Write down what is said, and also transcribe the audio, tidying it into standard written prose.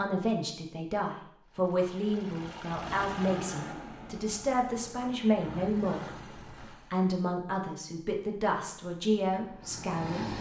Unavenged did they die, for with Leonbull fell Alf Mason to disturb the Spanish main no more. And among others who bit the dust were Geo, Scowry,